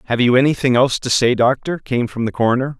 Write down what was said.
"Have you anything else to say, doctor?" came from the coroner.